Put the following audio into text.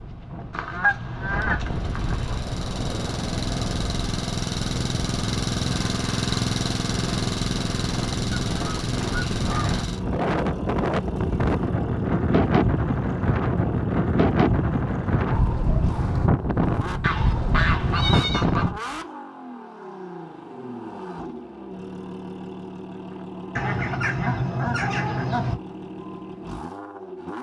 (no speech)